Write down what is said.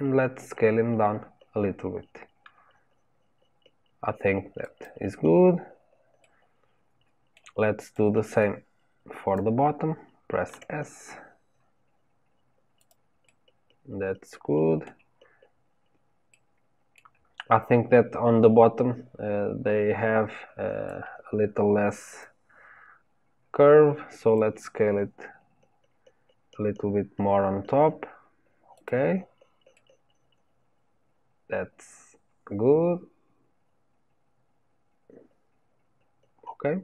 And let's scale him down a little bit. I think that is good. Let's do the same for the bottom. Press S. That's good. I think that on the bottom they have a little less curve, so let's scale it a little bit more on top. Okay, that's good. Okay,